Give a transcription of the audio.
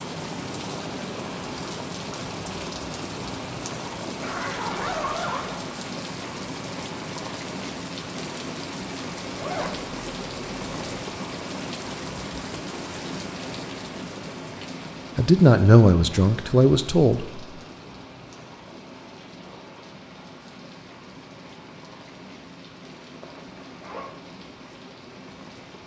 I did not know I was drunk till I was told.